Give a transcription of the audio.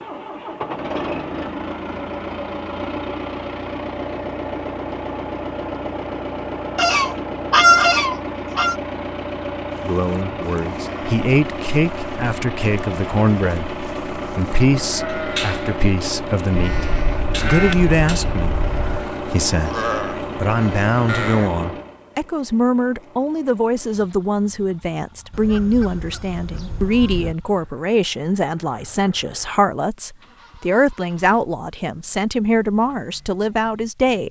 Glowing words. He ate cake after cake of the cornbread, and piece after piece of the meat. "It's good of you to ask me," he said, "but I'm bound to go on." Echoes murmured only the voices of the ones who advanced, bringing new understanding. Greedy in corporations and licentious harlots, the Earthlings outlawed him, sent him here to Mars to live out his days.